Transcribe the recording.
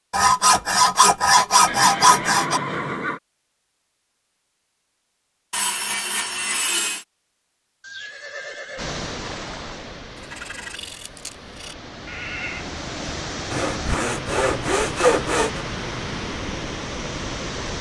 (no speech)